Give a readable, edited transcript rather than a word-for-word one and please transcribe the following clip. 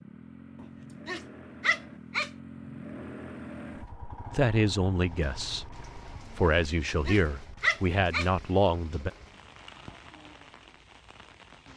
That is only guess, for as you shall hear, we had not long the